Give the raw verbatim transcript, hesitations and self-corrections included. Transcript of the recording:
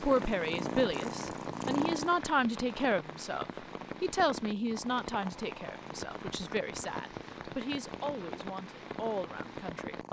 Poor Perry is bilious, and he has not time to take care of himself. He tells me he has not time to take care of himself, which is very sad, but he is always wanted all round the country.